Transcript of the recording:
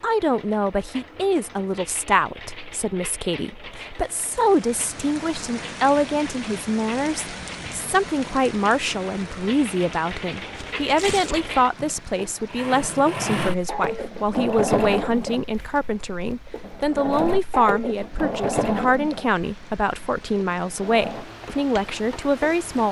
"I don't know, but he is a little stout," said Miss Katy, "but so distinguished and elegant in his manners, something quite martial and breezy about him." He evidently thought this place would be less lonesome for his wife while he was away hunting and carpentering than the lonely farm he had purchased in Hardin County, about 14 miles away. Evening lecture to a very small